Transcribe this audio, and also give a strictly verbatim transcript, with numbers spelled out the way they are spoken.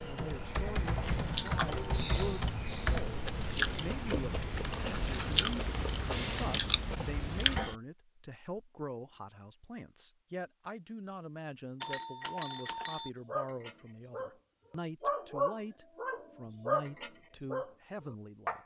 Their stories about good gold may be limited as they believe it, but they may learn it to help grow hothouse plants. Yet I do not imagine that the one was copied or borrowed from the other. Night to light, from night to heavenly light.